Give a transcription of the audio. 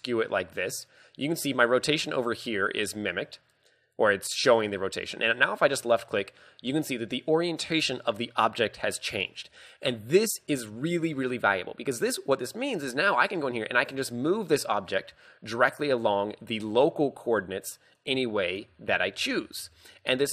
skew it like this, you can see my rotation over here is mimicked, or it's showing the rotation. And now if I just left click, you can see that the orientation of the object has changed. And this is really, really valuable because what this means is now I can go in here and I can just move this object directly along the local coordinates any way that I choose. And this